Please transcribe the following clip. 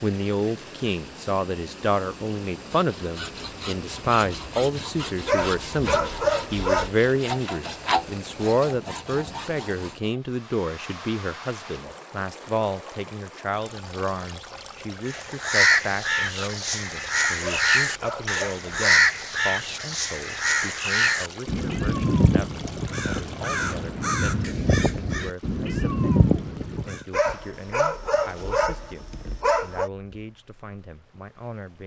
When the old King saw that his daughter only made fun of them, and despised all the suitors who were assembled, he was very angry, and swore that the first beggar who came to the door should be her husband. Last of all, taking her child in her arms, she wished herself back in her own kingdom, for he was soon up in the world again, bought and sold, became a richer merchant than ever, and was altogether contented, and wherever I submit, and if you will seek your enemy, I will assist you, and I will engage to find him, my honor being